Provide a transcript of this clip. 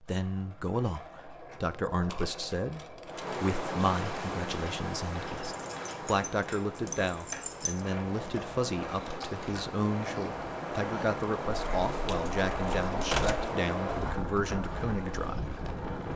"Then go along," Dr. Arnquist said, "with my congratulations and blessing." Black Doctor looked at Dal, and then lifted Fuzzy up to his own shoulder. Tiger got the request off while Jack and Dal strapped down for the conversion to Koenig drive.